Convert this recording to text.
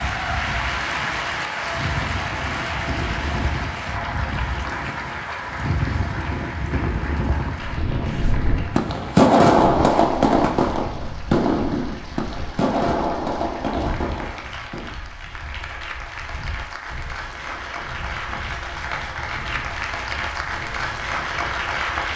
(no speech)